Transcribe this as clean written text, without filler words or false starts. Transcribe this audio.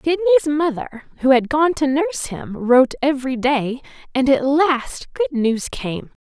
Kidney's mother, who had gone to nurse him, wrote every day, and at last good news came.